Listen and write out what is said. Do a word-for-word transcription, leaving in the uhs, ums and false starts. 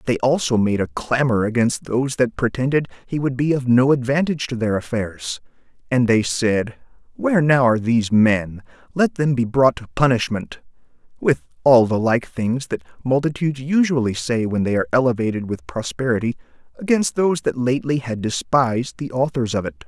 They also made a clamor against those that pretended he would be of no advantage to their affairs. And they said, Where now are these men? Let them be brought to punishment. With all the like things that multitudes usually say when they are elevated with prosperity, against those that lately had despised the authors of it.